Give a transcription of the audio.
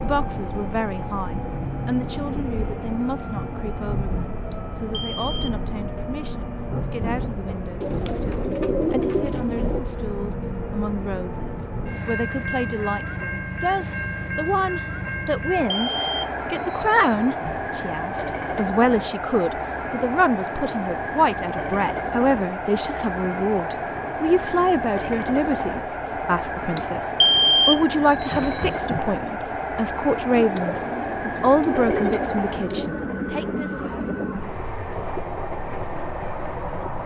The boxes were very high, and the children knew that they must not creep over them, so that they often obtained permission to get out of the windows tiptoe, and to sit on their little stools among the roses, where they could play delightfully. "Does the one that wins get the crown?" she asked, as well as she could, for the run was putting her quite out of breath. "However, they should have a reward. Will you fly about here at liberty?" asked the Princess, "or would you like to have a fixed appointment as court ravens with all the broken bits from the kitchen? Take this lamp."